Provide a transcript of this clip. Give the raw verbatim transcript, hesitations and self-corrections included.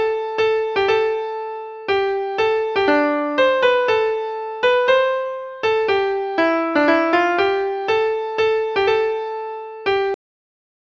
(no speech)